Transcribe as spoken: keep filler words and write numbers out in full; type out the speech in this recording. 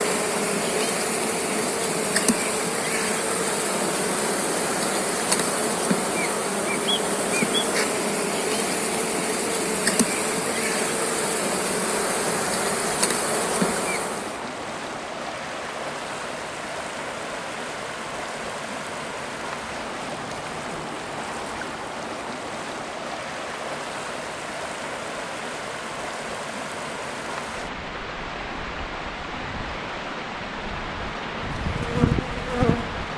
(no speech)